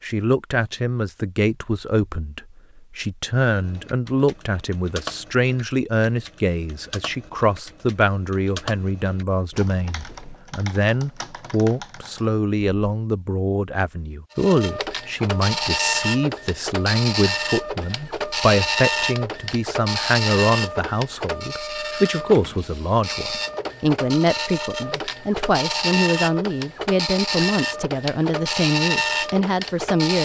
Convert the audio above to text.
She looked at him as the gate was opened. She turned and looked at him with a strangely earnest gaze as she crossed the boundary of Henry Dunbar's domain, and then walked slowly along the broad avenue. Surely she might deceive this languid footman by affecting to be some hanger-on of the household, which of course was a large one. England met frequently, and twice, when he was on leave, we had been for months together under the same roof, and had for some years